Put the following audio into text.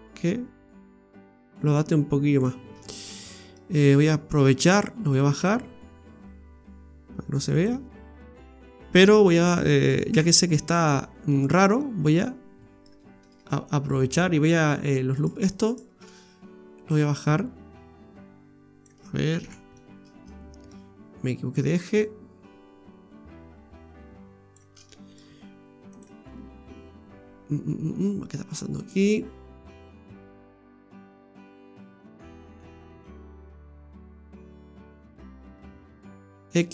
que lo adapte un poquillo más. Voy a aprovechar, lo voy a bajar para que no se vea. Pero voy a, ya que sé que está raro, voy a aprovechar y voy a los loops, esto lo voy a bajar. A ver, me equivoqué de eje. ¿Qué está pasando aquí?